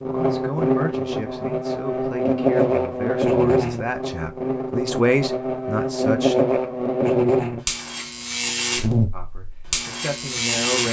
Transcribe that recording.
These going merchant ships ain't so plaguey careful with their stores as that chap. Leastways, not such copper, excepting a narrow